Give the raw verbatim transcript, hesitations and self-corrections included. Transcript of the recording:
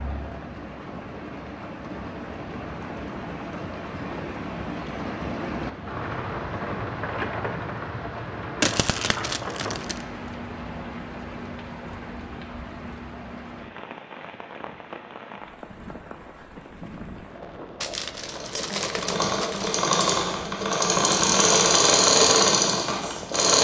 (no speech)